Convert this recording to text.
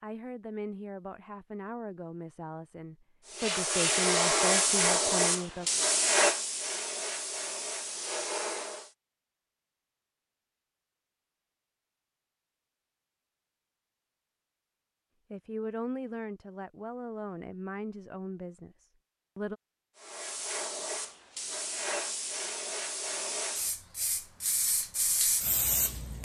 I heard them in here about half an hour ago, Miss Allison, said the station master, who had come in with us. If he would only learn to let well alone and mind his own business. Little